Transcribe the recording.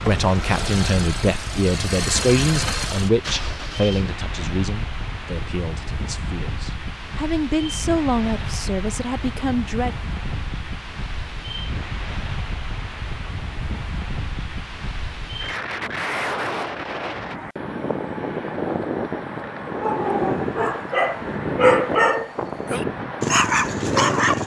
Breton captain turned a deaf ear to their dissuasions, on which, failing to touch his reason, they appealed to his fears. Having been so long out of service, it had become